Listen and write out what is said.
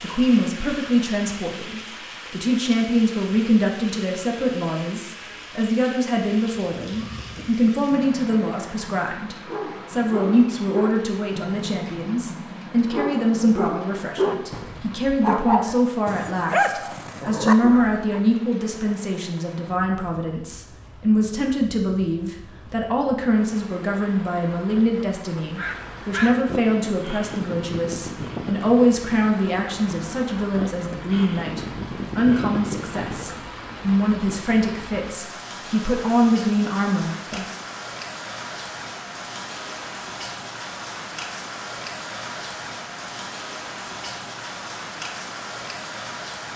The Queen was perfectly transported. The two champions were reconducted to their separate lodges, as the others had been before them, in conformity to the laws prescribed. Several youths were ordered to wait on the champions, and carry them some proper refreshment. He carried the point so far at last, as to murmur at the unequal dispensations of divine providence, and was tempted to believe that all occurrences were governed by a malignant destiny, which never failed to oppress the virtuous, and always crowned the actions of such villains as the Green Knight with uncommon success. In one of his frantic fits, he put on the green armour.